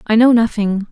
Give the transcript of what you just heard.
I know nothing.